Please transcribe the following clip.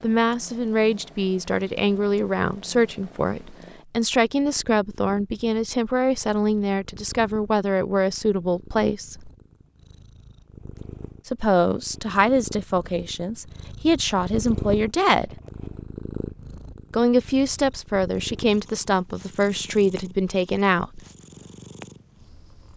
The mass of enraged bees darted angrily around, searching for it, and striking the scrub thorn, began a temporary settling there to discover whether it were a suitable place. Suppose, to hide his defalcations, he had shot his employer dead? Going a few steps further, she came to the stump of the first tree that had been taken out.